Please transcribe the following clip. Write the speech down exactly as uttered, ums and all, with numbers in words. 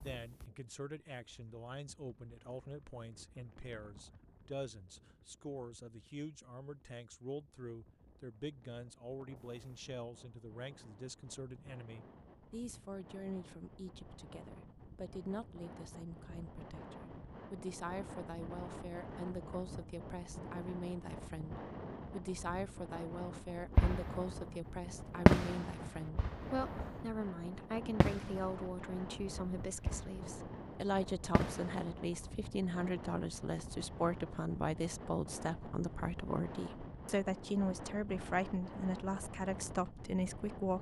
Then, in concerted action, the lines opened at alternate points in pairs. Dozens, scores of the huge armored tanks rolled through, their big guns already blazing shells into the ranks of the disconcerted enemy. These four journeyed from Egypt together, but did not leave the same kind protector. With desire for thy welfare and the cause of the oppressed, I remain thy friend. With desire for thy welfare and the cause of the oppressed, I remain thy friend. Well, never mind. I can drink the old water and chew some hibiscus leaves. Elijah Thompson had at least fifteen hundred dollars less to sport upon by this bold step on the part of R D. So that Jean was terribly frightened, and at last Caddock stopped in his quick walk